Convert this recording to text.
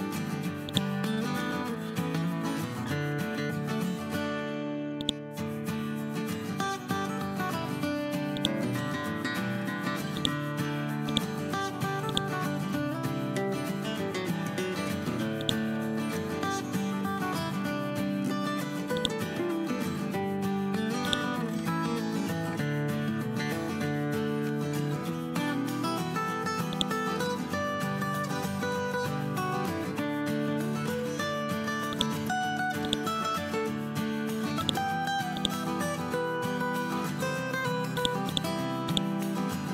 (no speech)